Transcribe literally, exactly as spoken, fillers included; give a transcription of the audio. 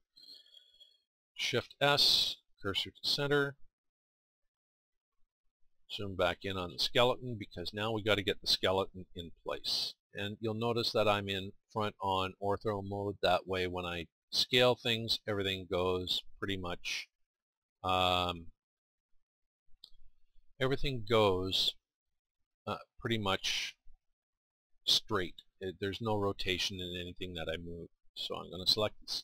Shift S, cursor to center. Zoom back in on the skeleton because now we got to get the skeleton in place. And you'll notice that I'm in front on ortho mode. That way when I scale things, everything goes pretty much um, everything goes uh, pretty much straight. It, there's no rotation in anything that I move. So I'm going to select